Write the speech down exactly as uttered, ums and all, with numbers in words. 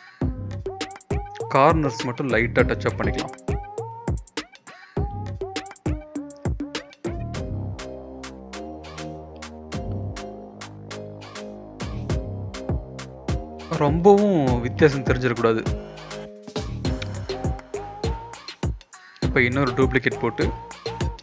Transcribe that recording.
Corners மட்டும் லைட்டாக touch up பண்ணிக்கலாம். ரொம்பவும் வித்தியாசம் தெரிஞ்சிடக்கூடாது. இப்போ இன்னொரு டூப்ளிகேட் போட்டு